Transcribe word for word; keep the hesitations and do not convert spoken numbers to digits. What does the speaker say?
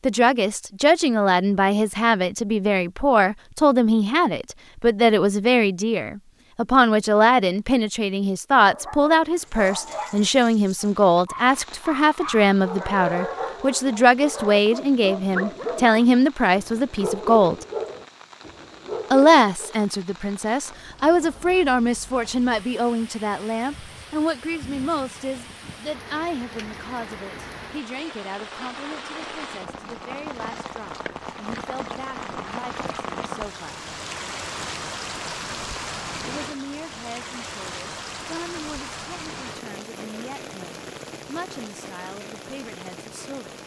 The druggist, judging Aladdin by his habit to be very poor, told him he had it, but that it was very dear. Upon which Aladdin, penetrating his thoughts, pulled out his purse, and showing him some gold, asked for half a dram of the powder, which the druggist weighed and gave him, telling him the price was a piece of gold. "Alas," answered the princess, "I was afraid our misfortune might be owing to that lamp, and what grieves me most is that I have been the cause of it." He drank it out of compliment to the princess to the very last drop, and he fell backward lifeless on the sofa. It was a mere head and shoulders, done in what is technically termed a vignette mode, much in the style of the favorite heads of silver.